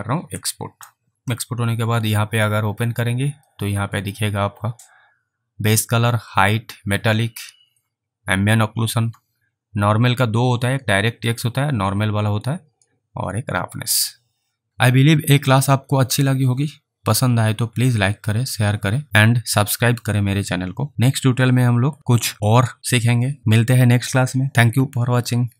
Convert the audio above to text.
रहा हूँ एक्सपोर्ट होने के बाद यहाँ पे अगर ओपन करेंगे तो यहाँ पे दिखेगा आपका base colour, height, metallic, ambient occlusion. Normal का 2 होता है, एक डायरेक्ट एक्स होता है, नॉर्मल वाला होता है, और एक रफनेस। आई बिलीव ये क्लास आपको अच्छी लगी होगी। पसंद आए तो प्लीज लाइक करें, शेयर करें एंड सब्सक्राइब करें मेरे चैनल को। नेक्स्ट ट्यूटोरियल में हम लोग कुछ और सीखेंगे। मिलते हैं नेक्स्ट क्लास में। Thank you for watching.